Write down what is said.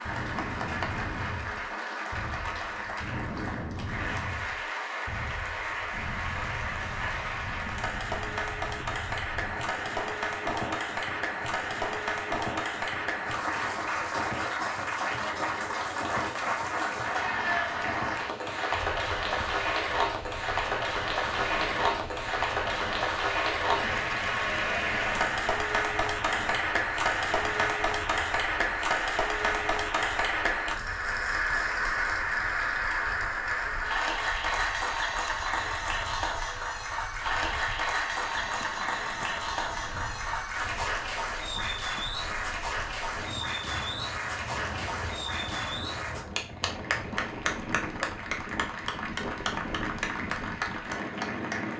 (no speech)